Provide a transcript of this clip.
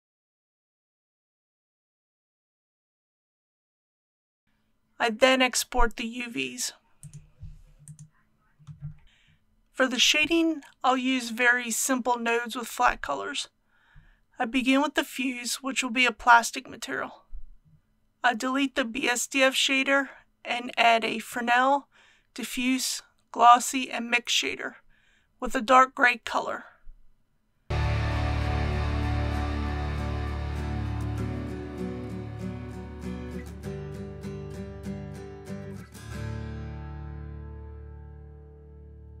I then export the UVs. For the shading, I'll use very simple nodes with flat colors. I begin with the fuse, which will be a plastic material. I delete the BSDF shader and add a Fresnel, diffuse, glossy, and mix shader with a dark gray color.